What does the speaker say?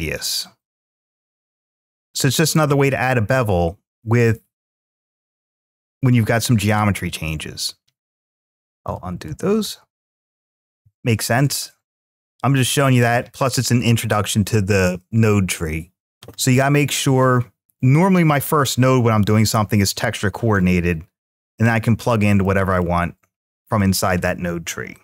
radius. So it's just another way to add a bevel when you've got some geometry changes. I'll undo those. Makes sense. I'm just showing you that. Plus, it's an introduction to the node tree. So you got to make sure, normally my first node when I'm doing something is texture coordinated, and then I can plug into whatever I want from inside that node tree.